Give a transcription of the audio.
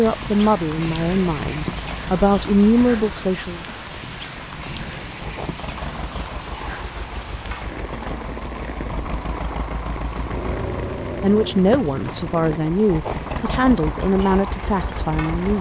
up the muddle in my own mind about innumerable social... and which no one, so far as I knew, had handled in a manner to satisfy my needs.